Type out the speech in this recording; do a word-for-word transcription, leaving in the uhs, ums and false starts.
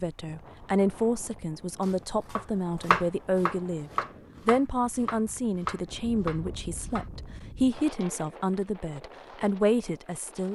Veto, and in four seconds was on the top of the mountain where the ogre lived. Then, passing unseen into the chamber in which he slept, he hid himself under the bed and waited as still